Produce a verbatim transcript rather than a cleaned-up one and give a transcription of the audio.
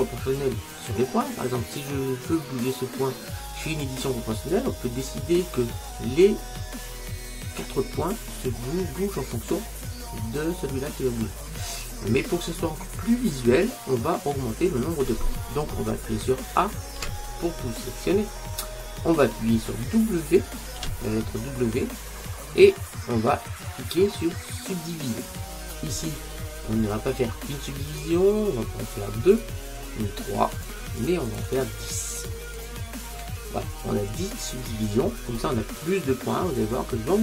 Professionnel sur des points. Par exemple, si je veux bouger ce point chez une édition professionnelle, on peut décider que les quatre points se bougent en fonction de celui-là qui va bouger. Mais pour que ce soit encore plus visuel, on va augmenter le nombre de points. Donc on va appuyer sur A pour tout sélectionner. On va appuyer sur W, la lettre W, et on va cliquer sur subdiviser. Ici, on ne va pas faire une subdivision, on va pas en faire deux, ou trois, mais on va en faire dix. Voilà, on a dix subdivisions, comme ça on a plus de points, vous allez voir que dans